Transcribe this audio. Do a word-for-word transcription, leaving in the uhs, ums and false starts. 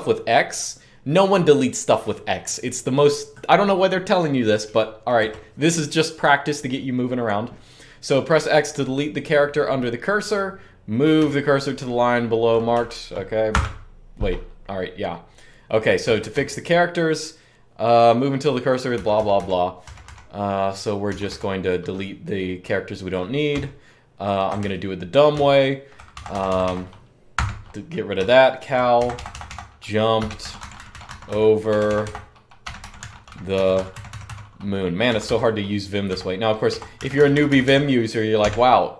with X. No one deletes stuff with X. It's the most, I don't know why they're telling you this, but all right, this is just practice to get you moving around. So press X to delete the character under the cursor, move the cursor to the line below marked, okay, wait, all right, yeah. Okay, so to fix the characters, uh, move until the cursor is blah, blah, blah. Uh, so we're just going to delete the characters we don't need. Uh, I'm gonna do it the dumb way. Um, to get rid of that, cow, jumped over the moon. Man, it's so hard to use Vim this way. Now, of course, if you're a newbie Vim user, you're like, wow,